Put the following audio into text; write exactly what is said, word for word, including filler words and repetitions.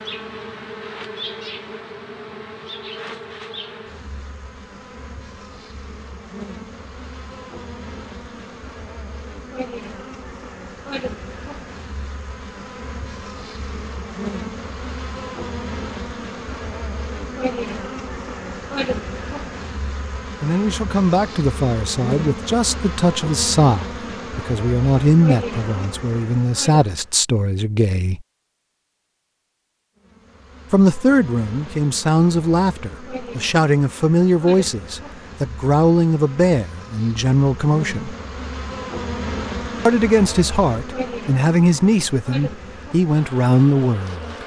And then we shall come back to the fireside with just the touch of a sigh, because we are not in that Provence where even the saddest stories are gay. From the third room came sounds of laughter, the shouting of familiar voices, the growling of a bear, and general commotion. Guarded against his heart, and having his niece with him, he went round the world.